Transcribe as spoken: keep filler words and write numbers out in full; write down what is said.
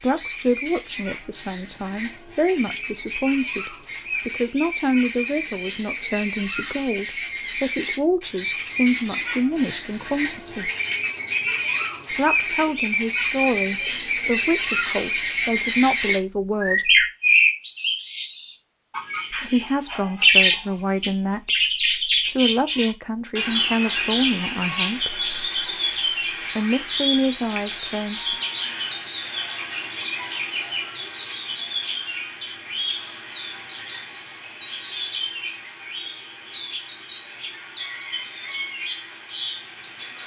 Gluck stood watching it for some time, very much disappointed, because not only the river was not turned into gold, but its waters seemed much diminished in quantity. Gluck told them his story, of which, of course, they did not believe a word. He has gone further away than that, to a lovelier country than California, I hope. And Miss Celia's eyes turned